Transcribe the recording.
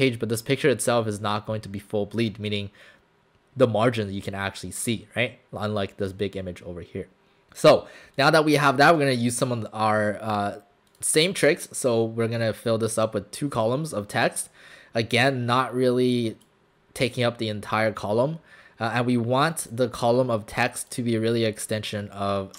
page, but this picture itself is not going to be full bleed, meaning the margins you can actually see, right? Unlike this big image over here. So now that we have that, we're going to use some of our same tricks. So we're going to fill this up with 2 columns of text. Again, not really taking up the entire column. And we want the column of text to be really an extension of